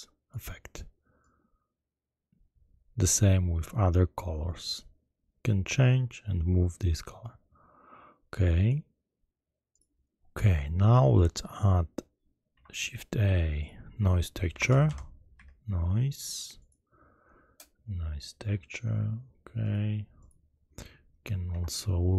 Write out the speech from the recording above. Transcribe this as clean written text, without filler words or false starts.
effect. The same with other colors. You can change and move this color. Okay, now let's add Shift A, noise texture, noise texture. Okay, can also